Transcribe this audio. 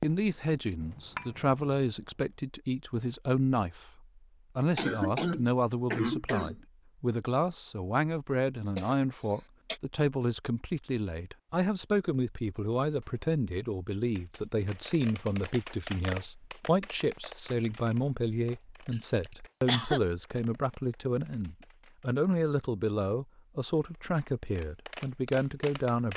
In these hedge-inns, the traveller is expected to eat with his own knife. Unless he asks, no other will be supplied. With a glass, a wang of bread and an iron fork, the table is completely laid. I have spoken with people who either pretended or believed that they had seen from the Pic de Finias white ships sailing by Montpellier and Sète. Stone pillars came abruptly to an end, and only a little below a sort of track appeared and began to go down a